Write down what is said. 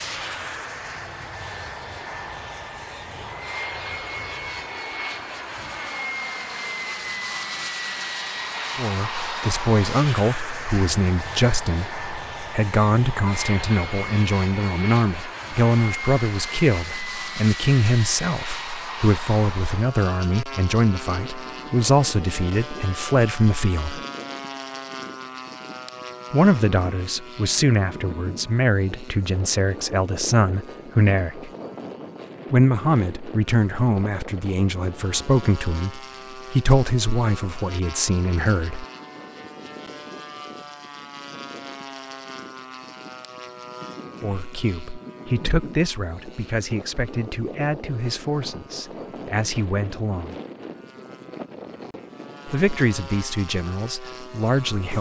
For this boy's uncle, who was named Justin, had gone to Constantinople and joined the Roman army. Gelimer's brother was killed, and the king himself, who had followed with another army and joined the fight, was also defeated and fled from the field. One of the daughters was soon afterwards married to Genseric's eldest son, Huneric. When Muhammad returned home after the angel had first spoken to him, he told his wife of what he had seen and heard. Or Cube. He took this route because he expected to add to his forces as he went along. The victories of these two generals largely helped